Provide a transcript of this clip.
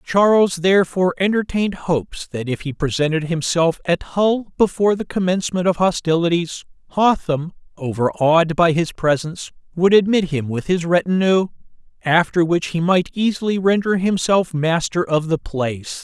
Charles therefore entertained hopes that if he presented himself at Hull before the commencement of hostilities, Hotham, overawed by his presence, would admit him with his retinue, after which he might easily render himself master of the place.